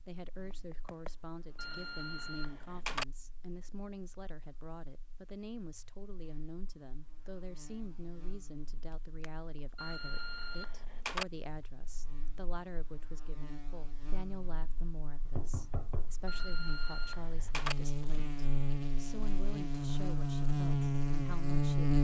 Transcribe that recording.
They had urged their correspondent to give them his name in confidence, and this morning's letter had brought it. But the name was totally unknown to them, though there seemed no reason to doubt the reality of either it or the address, the latter of which was given in full. Daniel laughed the more at this, especially when he caught Charlie's look of disappointment. So unwilling to show what she felt, and how much she had